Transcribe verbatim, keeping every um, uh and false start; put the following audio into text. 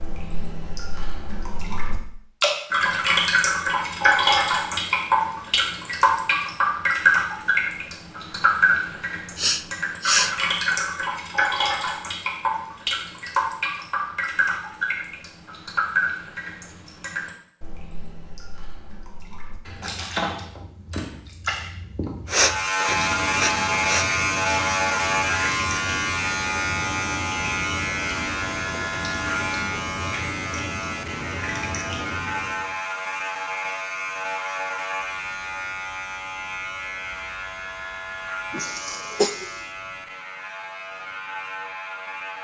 (no speech)